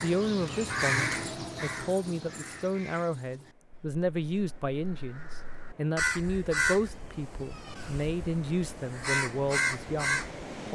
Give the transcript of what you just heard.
The owner of this bonnet has told me that the stone arrowhead was never used by Indians, in that he knew that ghost people made and used them when the world was young.